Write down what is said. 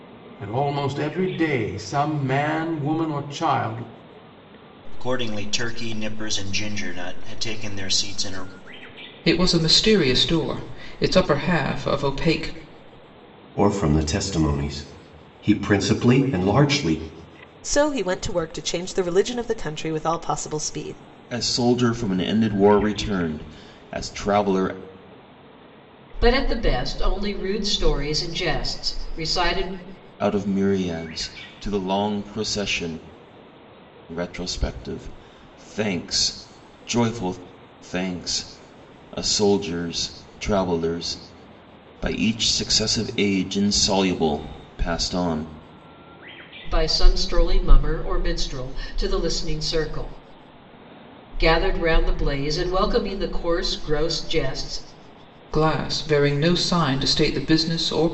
And almost every day some man, woman, or child... Accordingly, Turkey, Nippers, and Ginger Nut had taken their seats in a... It was a mysterious door, its upper half of opaque... Or from the testimonies, he principally and largely... So he went to work to change the religion of the country with all possible speed. As soldier from an ended war returned, as traveler... But at the best, only rude stories and jests, recited... out of myriads, to the long procession... retrospective, thanks, joyful thanks, a soldiers, travelers, by each successive age insoluble, passed on. By some strolling mummer or minstrel to the listening circle, gathered round the blaze and welcoming the coarse, gross jests, glass bearing no sign to state the business or